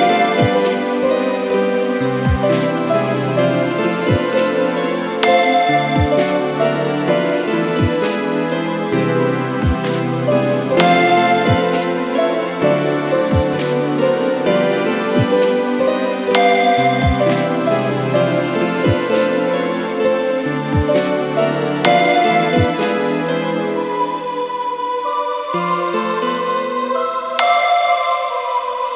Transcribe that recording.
(no speech)